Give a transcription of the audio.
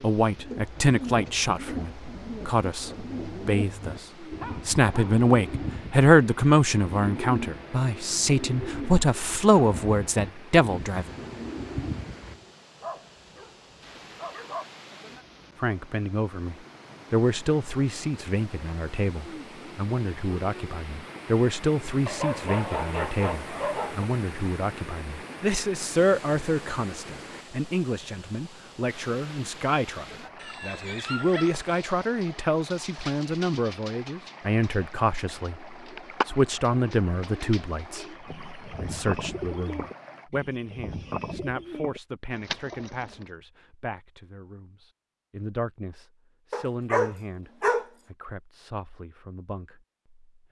A white, actinic light shot from it, caught us, bathed us. Snap had been awake, had heard the commotion of our encounter. By Satan, what a flow of words that devil driver. Frank bending over me. There were still 3 seats vacant at our table. I wondered who would occupy them. This is Sir Arthur Coniston, an English gentleman, lecturer and sky-trotter. That is, he will be a sky-trotter. He tells us he plans a number of voyages. I entered cautiously, switched on the dimmer of the tube lights, and searched the room. Weapon in hand, Snap forced the panic-stricken passengers back to their rooms. In the darkness, cylinder in hand, I crept softly from the bunk